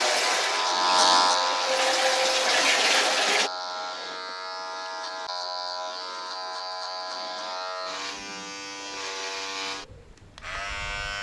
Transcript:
(no speech)